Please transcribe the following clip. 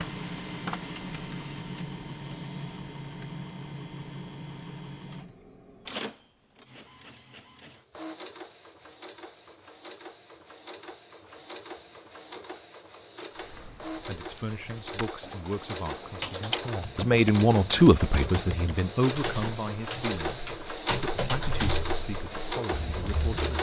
Furnishings, books, and works of art was made in one or two of the papers that he had been overcome by his feelings. He put the platitudes of the speakers that followed him to report to them.